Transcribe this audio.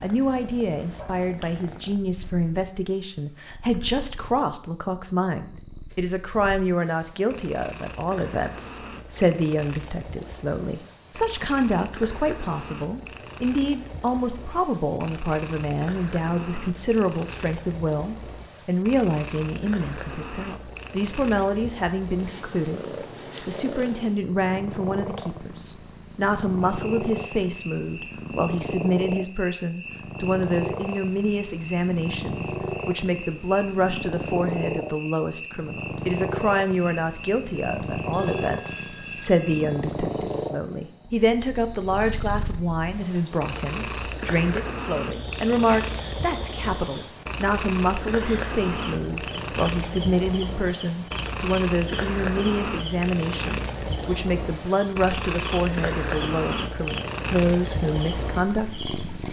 A new idea inspired by his genius for investigation had just crossed Lecoq's mind. "It is a crime you are not guilty of, at all events," said the young detective slowly. Such conduct was quite possible, indeed almost probable on the part of a man endowed with considerable strength of will and realizing the imminence of his peril. These formalities having been concluded, the superintendent rang for one of the keepers. Not a muscle of his face moved while he submitted his person to one of those ignominious examinations which make the blood rush to the forehead of the lowest criminal. "It is a crime you are not guilty of, at all events," said the young detective slowly. He then took up the large glass of wine that had been brought him, drained it slowly, and remarked, "That's capital." Not a muscle of his face moved while he submitted his person to one of those ignominious examinations which make the blood rush to the forehead of the lowest criminal, those whom misconduct